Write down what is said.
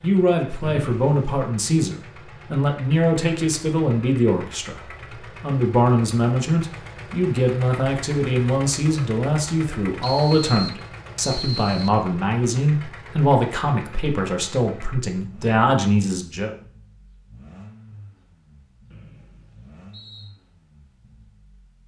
You write a play for Bonaparte and Caesar, and let Nero take his fiddle and beat the orchestra. Under Barnum's management, you'd get enough activity in one season to last you through all eternity, accepted by a modern magazine, and while the comic papers are still printing Diogenes' joke.